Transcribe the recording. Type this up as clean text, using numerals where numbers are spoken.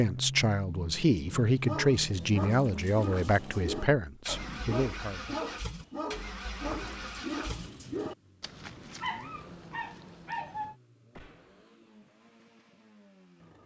chance child was he, for he could trace his genealogy all the way back to his parents, who lived hard.